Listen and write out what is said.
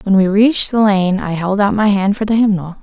When we reached the lane, I held out my hand for the hymnal.